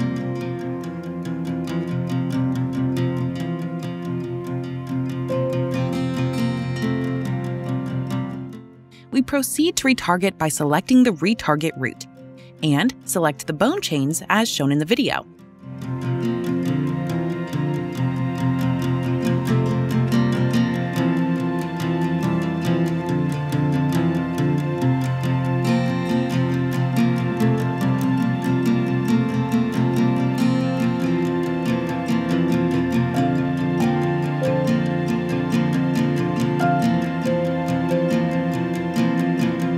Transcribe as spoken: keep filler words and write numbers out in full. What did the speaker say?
We proceed to retarget by selecting the retarget route and select the bone chains as shown in the video.